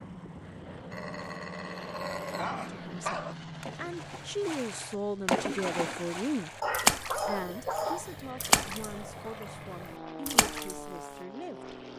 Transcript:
And she will sew them together for you. And he set off at once for the swamp in which his sister lived.